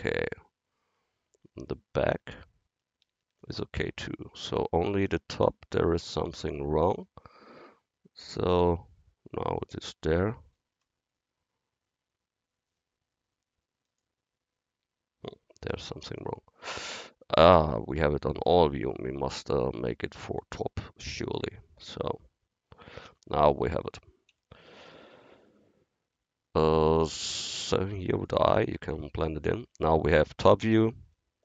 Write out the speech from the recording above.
okay. The back is okay too. So only the top, there is something wrong. So now it is there. There's something wrong. We have it on all view. We must make it for top, surely. So now we have it. So here with the eye, you can blend it in. Now we have top view,